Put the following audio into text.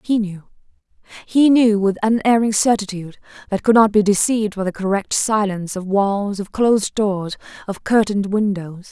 He knew. He knew with unerring certitude that could not be deceived by the correct silence of walls, of closed doors, of curtained windows.